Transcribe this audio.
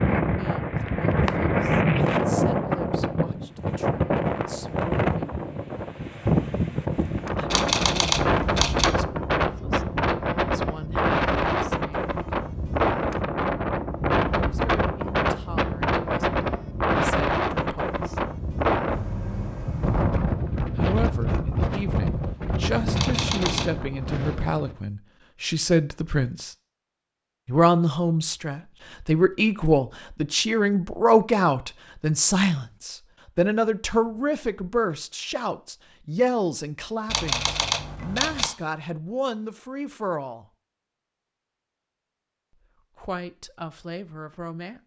Being one-fifth and St. Luke's watched the trumpet and swore inwardly. I don't know, whispered Porthos, as one half way listening. "Those are intolerant Muscles," he said after a pause. However, in the evening, just as she was stepping into her palanquin, she said to the Prince: "They were on the home stretch. They were equal. The cheering broke out. Then silence. Then another terrific burst. Shouts, yells, and clappings. Mascot had won the free-for-all." "Quite a flavor of romance,"